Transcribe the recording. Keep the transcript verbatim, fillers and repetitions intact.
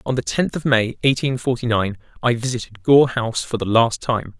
On the tenth of May eighteen forty-nine, I visited Gore House for the last time.